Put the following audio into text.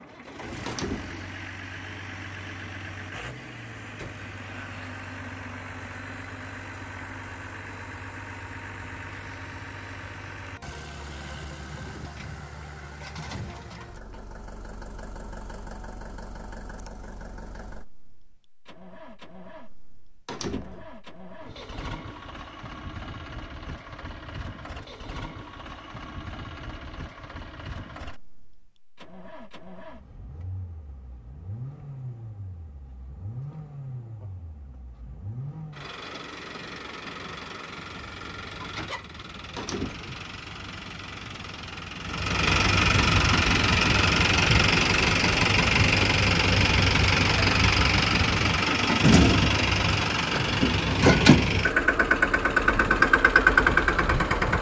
(no speech)